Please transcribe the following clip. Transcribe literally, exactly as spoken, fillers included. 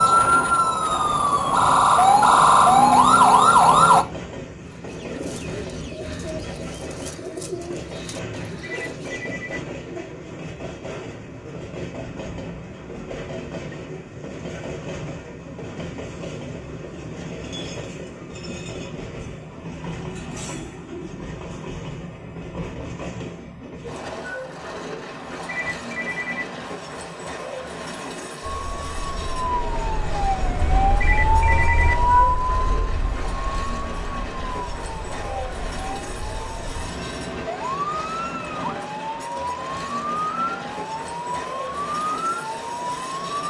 (no speech)